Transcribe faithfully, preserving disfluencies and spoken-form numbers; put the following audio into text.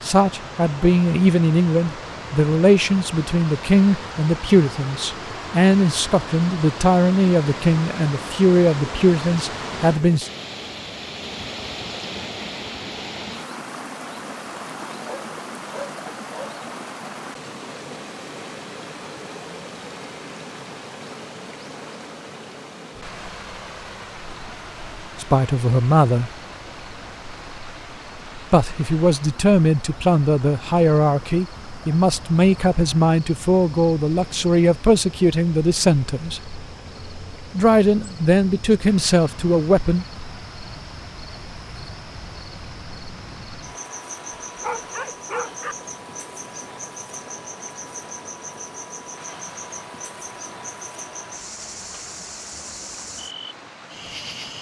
Such had been, even in England, the relations between the king and the Puritans, and in Scotland the tyranny of the king and the fury of the Puritans had been spite of her mother. But if he was determined to plunder the hierarchy, he must make up his mind to forego the luxury of persecuting the dissenters. Dryden then betook himself to a weapon